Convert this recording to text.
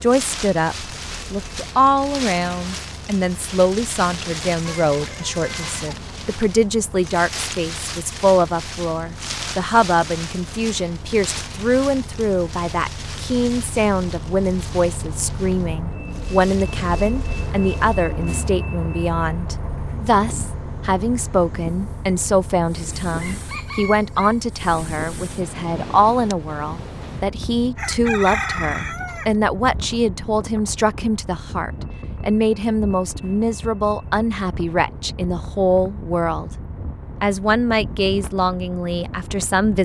Joyce stood up, looked all around, and then slowly sauntered down the road a short distance. The prodigiously dark space was full of uproar. The hubbub and confusion pierced through and through by that keen sound of women's voices screaming, one in the cabin and the other in the stateroom beyond. Thus, having spoken, and so found his tongue, he went on to tell her, with his head all in a whirl, that he, too, loved her, and that what she had told him struck him to the heart and made him the most miserable, unhappy wretch in the whole world. As one might gaze longingly after some